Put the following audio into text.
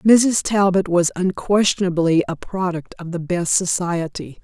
Mrs. Talbot was unquestionably a product of the best society.